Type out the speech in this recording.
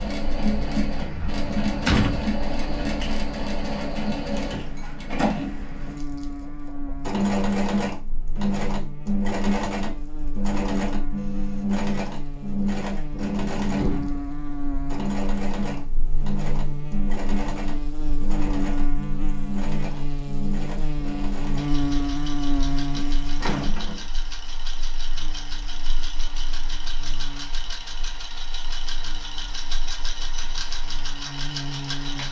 (no speech)